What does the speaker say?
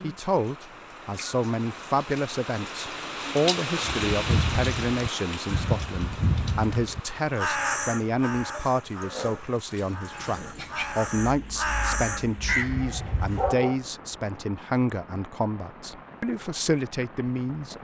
He told, as so many fabulous events, all the history of his peregrinations in Scotland, and his terrors when the enemy's party was so closely on his track, of nights spent in trees and days spent in hunger and combats. Will you facilitate the means